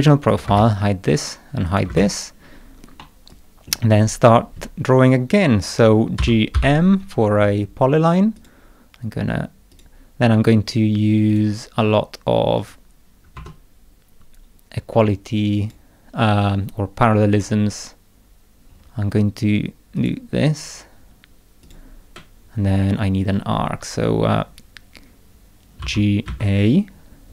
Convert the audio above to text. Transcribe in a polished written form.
original profile, hide this and hide this, and then start drawing again. So GM for a polyline. I'm going to use a lot of equality or parallelisms. I'm going to do this, and then I need an arc. So GA